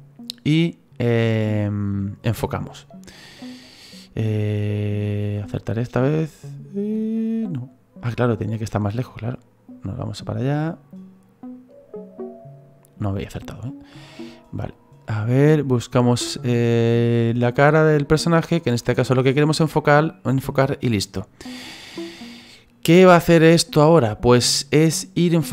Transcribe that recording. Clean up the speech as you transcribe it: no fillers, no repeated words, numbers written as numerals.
y enfocamos. Acertaré esta vez. No. Ah, claro, tenía que estar más lejos, claro. Nos vamos para allá. No había acertado, ¿eh? Vale. A ver, buscamos la cara del personaje, que en este caso lo que queremos enfocar y listo. ¿Qué va a hacer esto ahora? Pues es ir enfocando.